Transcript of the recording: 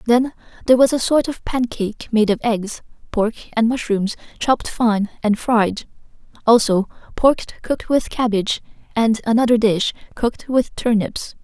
Then there was a sort of pancake made of eggs, pork, and mushrooms chopped fine and fried. Also, pork cooked with cabbage, and another dish cooked with turnips.